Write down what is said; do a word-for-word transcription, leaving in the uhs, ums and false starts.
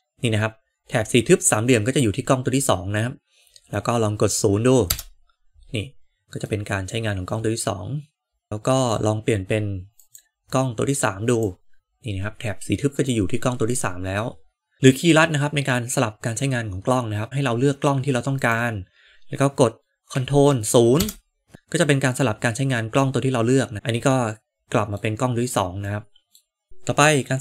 นี่นะครับแถบสีทึบสามเหลี่ยมก็จะอยู่ที่กล้องตัวที่สองนะครับแล้วก็ลองกดศูนย์ดูนี่ก็จะเป็นการใช้งานของกล้องตัวที่สองแล้วก็ลองเปลี่ยนเป็นกล้องตัวที่สามดูนี่นะครับแถบสีทึบก็จะอยู่ที่กล้องตัวที่สามแล้วหรือคีย์ลัดนะครับในการสลับการใช้งานของกล้องนะครับให้เราเลือกกล้องที่เราต้องการแล้วก็กด คอนโทรล ศูนย์ก็จะเป็นการสลับการใช้งานกล้องตัวที่เราเลือกนะอันนี้ก็กลับมาเป็นกล้องตัวที่สองนะครับต่อไปการ